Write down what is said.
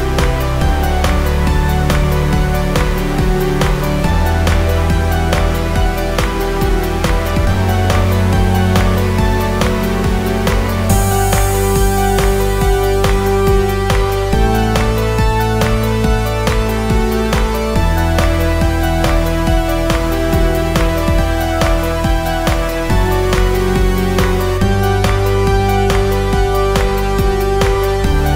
(no speech)